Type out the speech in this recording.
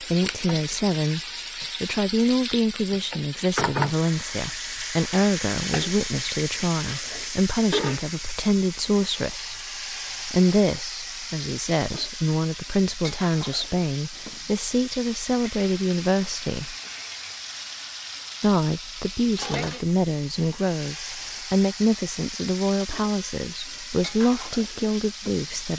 In 1807, the Tribunal of the Inquisition existed in Valencia, and ergo was witness to the trial and punishment of a pretended sorceress. And this, as he says, in one of the principal towns of Spain, the seat of a celebrated university. Besides the beauty of the meadows and groves, and magnificence of the royal palaces, with lofty gilded roofs that